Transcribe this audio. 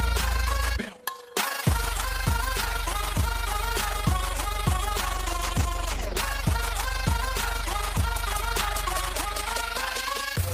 (no speech)